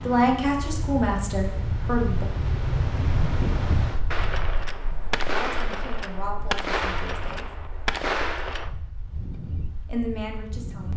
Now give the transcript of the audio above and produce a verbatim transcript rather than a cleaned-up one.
The Lancaster schoolmaster heard of them. In the man Rich's home,